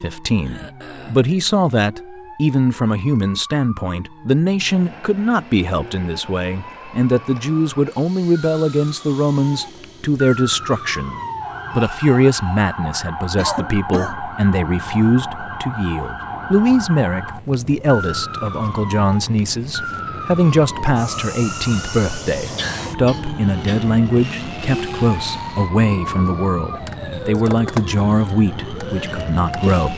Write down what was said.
15. But he saw that, even from a human standpoint, the nation could not be helped in this way, and that the Jews would only rebel against the Romans to their destruction. But a furious madness had possessed the people, and they refused to yield. Louise Merrick was the eldest of Uncle John's nieces. Having just passed her 18th birthday, wrapped up in a dead language, kept close, away from the world. They were like the jar of wheat which could not grow.